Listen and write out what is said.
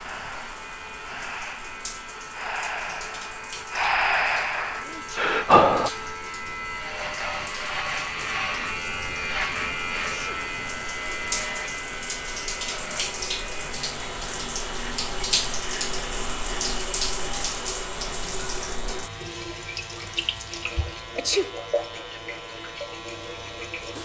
Achoo!